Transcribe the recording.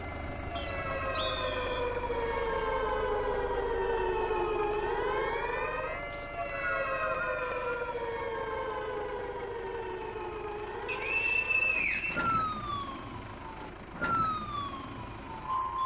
(no speech)